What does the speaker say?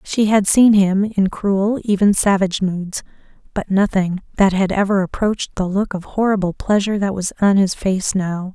She had seen him in cruel, even savage moods, but nothing that had ever approached the look of horrible pleasure that was on his face now.